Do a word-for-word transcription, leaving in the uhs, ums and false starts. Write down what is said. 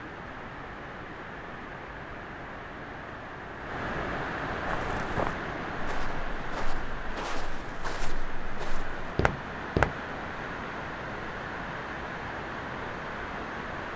(no speech)